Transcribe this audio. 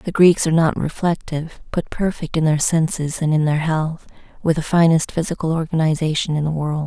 The Greeks are not reflective, but perfect in their senses and in their health, with the finest physical organization in the world.